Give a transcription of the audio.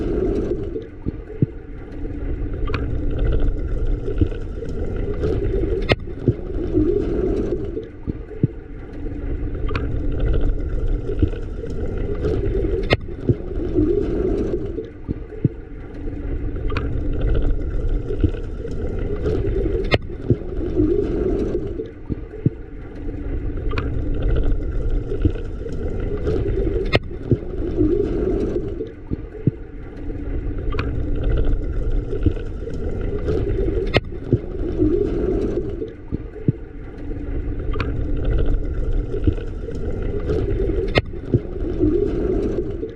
(no speech)